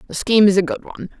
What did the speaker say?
The scheme is a good one.